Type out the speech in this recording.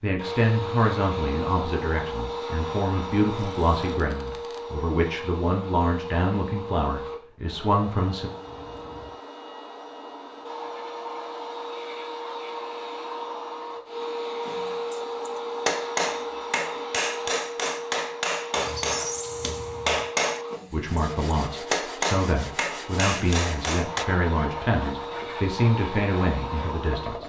They extend horizontally in opposite directions, and form a beautiful glossy ground, over which the one large down-looking flower is swung from a which mark the lots, so that, without being as yet very large towns, they seem to fade away into the distance.